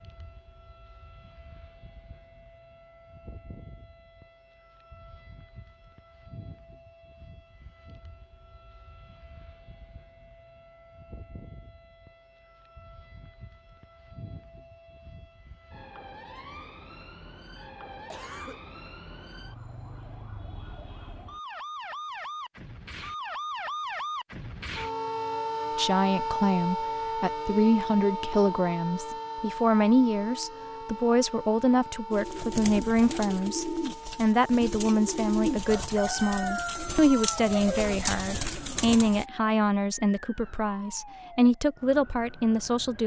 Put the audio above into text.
Giant clam at 300 kilograms. Before many years, the boys were old enough to work for the neighboring farmers, and that made the woman's family a good deal smaller. He was studying very hard, aiming at high honors and the Cooper Prize, and he took little part in the social duties